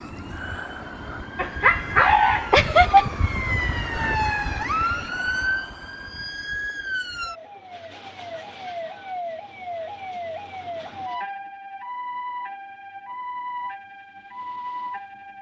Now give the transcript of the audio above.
(no speech)